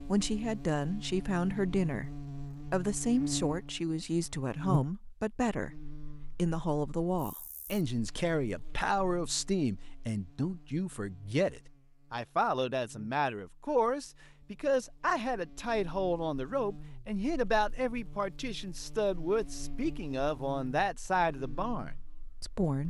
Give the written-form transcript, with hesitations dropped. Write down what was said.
When she had done, she found her dinner, of the same sort she was used to at home, but better, in the hole of the wall. Engines carry a power of steam, and don't you forget it. I followed as a matter of course, because I had a tight hold on the rope and hit about every partition stud worth speaking of on that side of the barn. Sporn